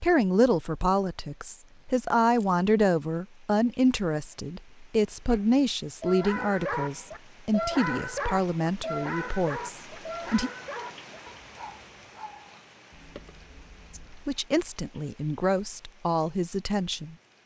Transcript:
Caring little for politics, his eye wandered over, uninterested, its pugnacious leading articles and tedious parliamentary reports, which instantly engrossed all his attention.